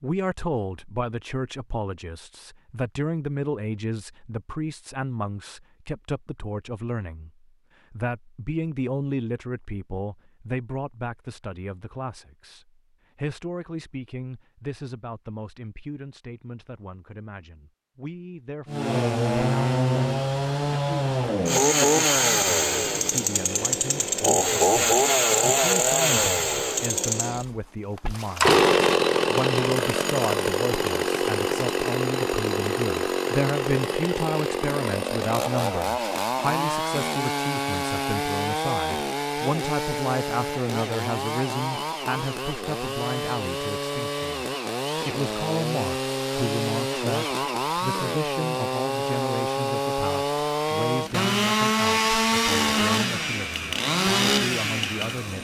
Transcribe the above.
We are told by the church apologists that during the Middle Ages the priests and monks kept up the torch of learning, that, being the only literate people, they brought back the study of the classics. Historically speaking, this is about the most impudent statement that one could imagine. We, therefore, to the enlightened is the man with the open mind, one who will discard the worthless and accept only the proven good. There have been futile experiments without number. Highly successful achievements have been thrown aside. One type of life after another has arisen and has pushed up a blind alley to extinction. It was Karl Marx who remarked that the tradition of all the generations of the past weighs down like an alp upon the brain of the living, among the other myths